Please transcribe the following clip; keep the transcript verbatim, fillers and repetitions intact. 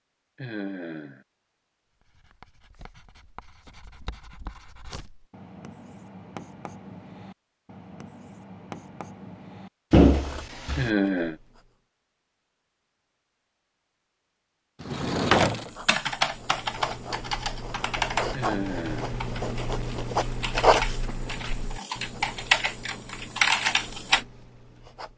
He. He. He.